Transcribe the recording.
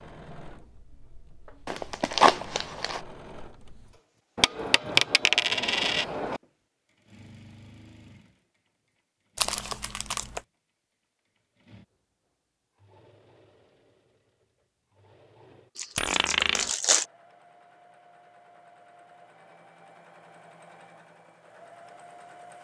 (no speech)